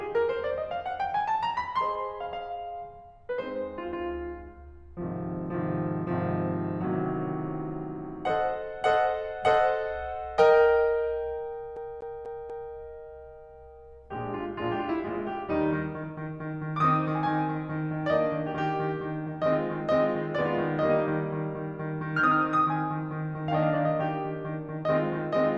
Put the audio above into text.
(no speech)